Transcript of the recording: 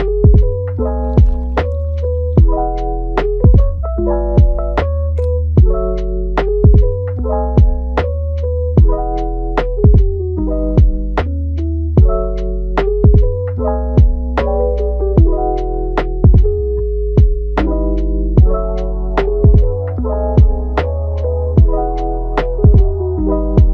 (no speech)